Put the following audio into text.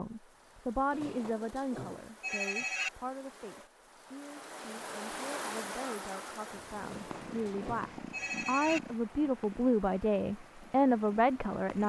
The body is of a dun color, beige, part of the face. Ears, feet, and tail of a very dark chocolate brown, nearly black. Eyes of a beautiful blue by day, and of a red color at night.